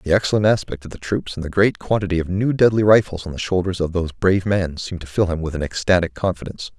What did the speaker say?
The excellent aspect of the troops and the great quantity of new deadly rifles on the shoulders of those brave men seemed to fill him with an ecstatic confidence.